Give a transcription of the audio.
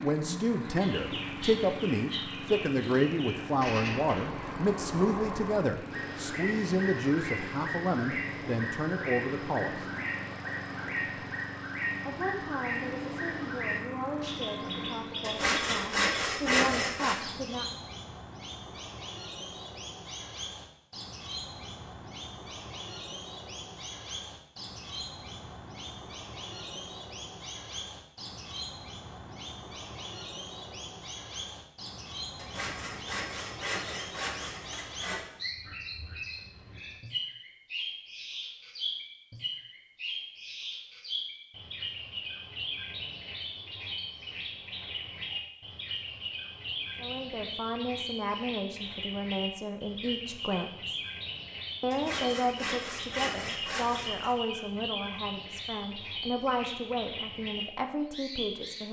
When stewed tender, take up the meat, thicken the gravy with flour and water, mix smoothly together, squeeze in the juice of half a lemon, then turn it over the collops. At one time there was a certain boy who always said at the top of all his class his young pups could not showing their fondness and admiration for the romancer in each glance. There they read the books together, Walter always a little ahead of his friend, and obliged to wait at the end of every 2 pages for